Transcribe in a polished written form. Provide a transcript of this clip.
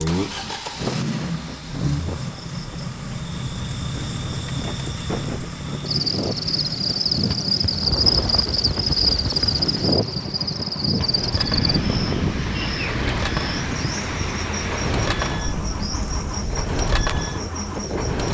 (no speech)